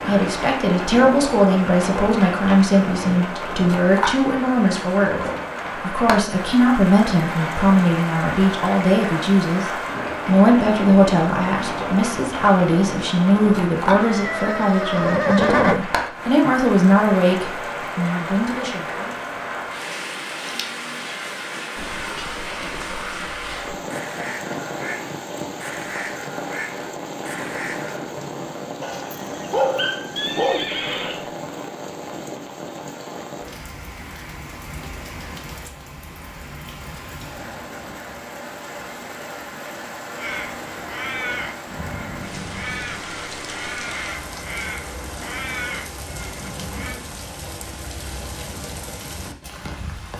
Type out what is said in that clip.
I had expected a terrible scolding, but I suppose my crime simply seemed to her too enormous for words. Of course, I cannot prevent him from promenading on our beach all day if he chooses. When I went back to the hotel, I asked Mrs. Allardyce if she knew who the boarders at Fair Cottage were, and she told me. And Aunt Martha was not awake when I had been to the shore.